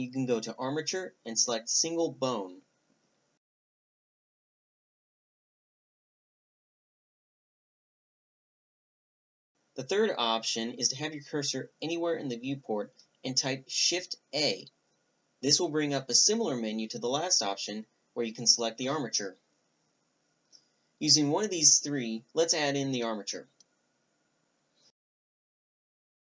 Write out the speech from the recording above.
You can go to Armature and select Single Bone. The third option is to have your cursor anywhere in the viewport and type Shift-A. This will bring up a similar menu to the last option where you can select the armature. Using one of these three, let's add in the armature.